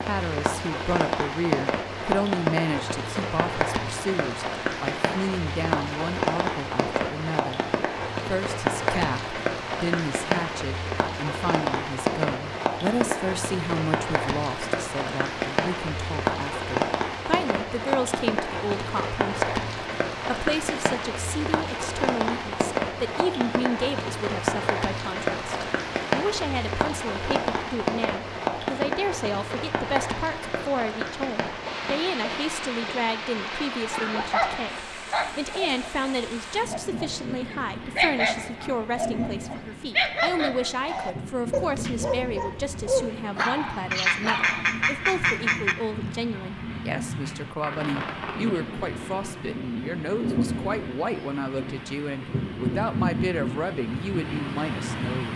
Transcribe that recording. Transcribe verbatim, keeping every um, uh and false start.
Hatteras, who brought up the rear, could only manage to keep off his pursuers by flinging down one article after another. First his cap, then his hatchet, and finally his gun. "Let us first see how much we've lost," said Doctor. "We can talk after." Finally, the girls came to the old cop homestead, a place of such exceeding external neatness that even Green Gables would have suffered by contrast. I wish I had a pencil and paper to do it now, because I dare say I'll forget the best parts before I reach home. Diana hastily dragged in the previously mentioned keg, and Anne found that it was just sufficiently high to furnish a secure resting place for her feet. I only wish I could, for of course Miss Barry would just as soon have one platter as another, if both were equally old and genuine. "Yes, Mister Clawbunny, you were quite frostbitten. Your nose was quite white when I looked at you, and without my bit of rubbing, you would be minus nose."